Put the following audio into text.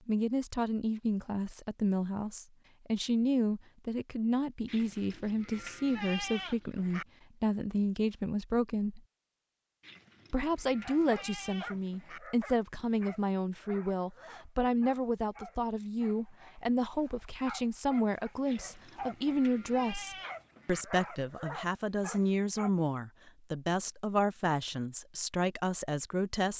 McGinnis taught an evening class at the Mill House, and she knew that it could not be easy for him to see her so frequently now that the engagement was broken. "Perhaps I do let you send for me, instead of coming of my own free will, but I'm never without the thought of you, and the hope of catching somewhere a glimpse of even your dress." Perspective of half a dozen years or more, the best of our fashions strike us as grotesque